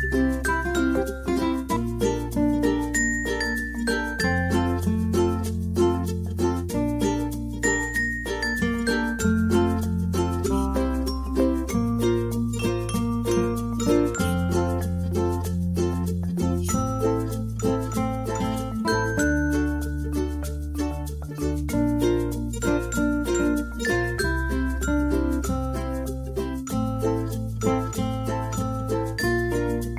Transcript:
(no speech)